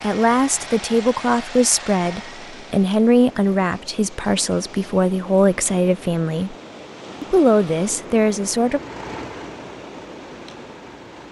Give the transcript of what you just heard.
At last the tablecloth was spread, and Henry unwrapped his parcels before the whole excited family. Below this, there is a sort of